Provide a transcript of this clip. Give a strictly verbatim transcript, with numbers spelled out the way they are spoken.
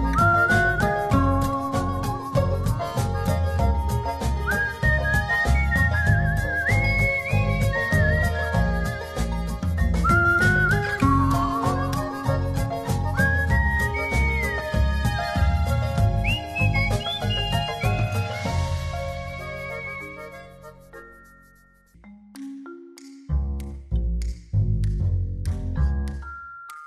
(no speech)